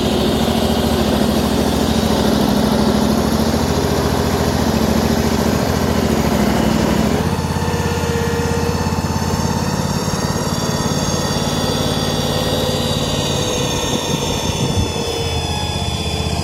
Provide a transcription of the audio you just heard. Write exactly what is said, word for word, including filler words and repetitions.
(no speech)